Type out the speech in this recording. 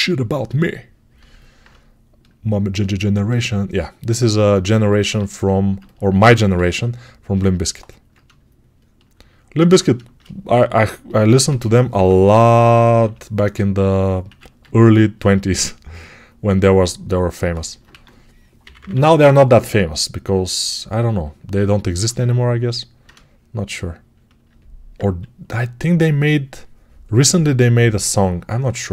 shit about me. Moment generation. Yeah, this is a generation from, or my generation from Limp Bizkit. Limp Bizkit, I listened to them a lot back in the early 20s when they were famous. Now they're not that famous because, I don't know, they don't exist anymore, I guess. Not sure. Or I think they made, recently they made a song, I'm not sure.